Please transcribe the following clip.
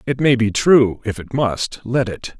It may be true. If it must, let it.